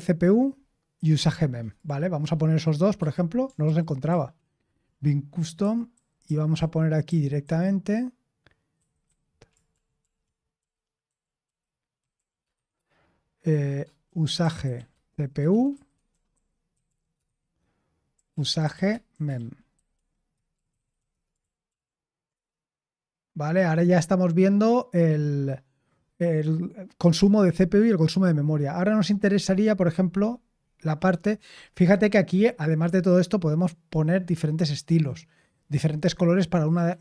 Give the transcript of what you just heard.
CPU y UsageMem, ¿vale? Vamos a poner esos dos, por ejemplo, no los encontraba. Bin custom y vamos a poner aquí directamente usage CPU, UsageMem. Vale, ahora ya estamos viendo el consumo de CPU y el consumo de memoria. Ahora nos interesaría, por ejemplo, la parte, fíjate que aquí, además de todo esto, podemos poner diferentes estilos, diferentes colores para